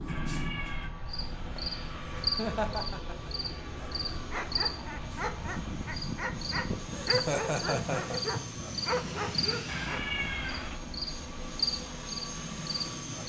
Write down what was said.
(no speech)